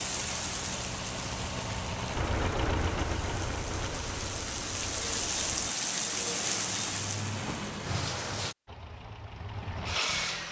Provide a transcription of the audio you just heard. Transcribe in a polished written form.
(no speech)